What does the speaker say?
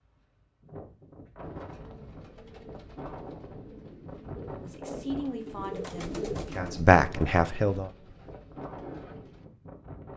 Was exceedingly fond of him. The cat's back and half held on.